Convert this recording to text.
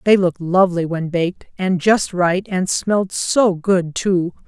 They looked lovely when baked, and just right, and smelled so good, too.